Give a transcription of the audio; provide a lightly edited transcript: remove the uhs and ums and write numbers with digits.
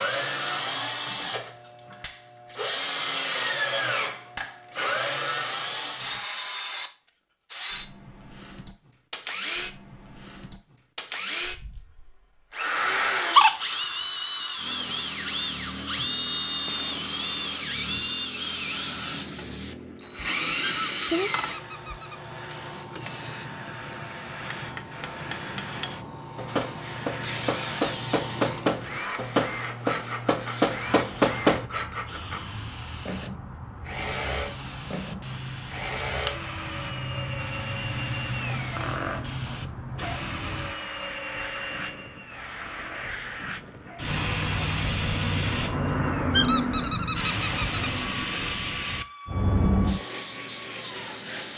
(no speech)